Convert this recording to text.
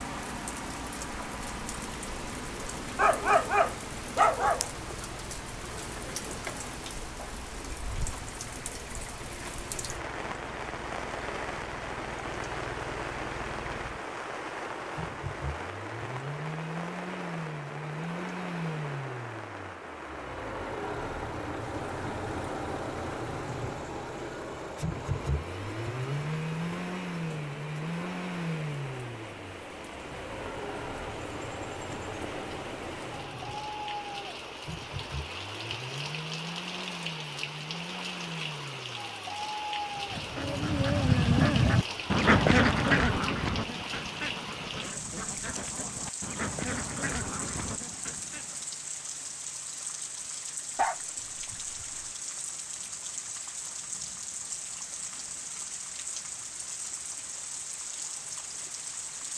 (no speech)